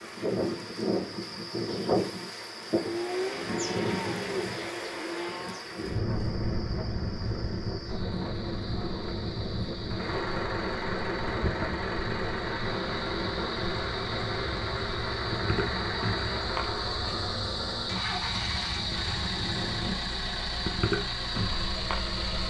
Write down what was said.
(no speech)